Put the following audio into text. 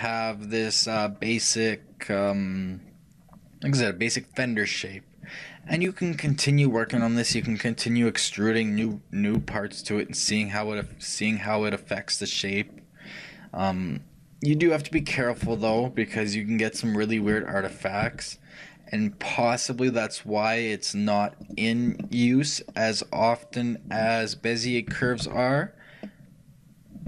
have this basic, like I said, basic fender shape. And you can continue working on this. You can continue extruding new parts to it and seeing how it affects the shape. You do have to be careful though, because you can get some really weird artifacts, and possibly that's why it's not in use as often as Bezier curves are.